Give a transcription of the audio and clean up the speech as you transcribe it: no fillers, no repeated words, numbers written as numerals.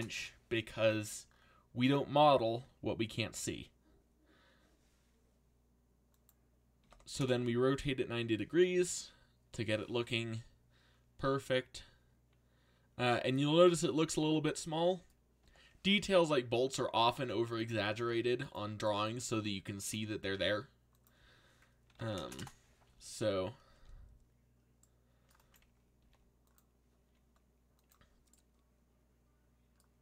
because we don't model what we can't see. So then we rotate it 90 degrees to get it looking perfect. And you'll notice it looks a little bit small. Details like bolts are often over-exaggerated on drawings so that you can see that they're there. So